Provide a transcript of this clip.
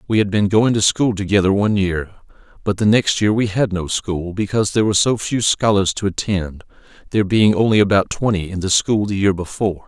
We had been going to school together 1 year, but the next year we had no school because there were so few scholars to attend, there being only about 20 in the school the year before.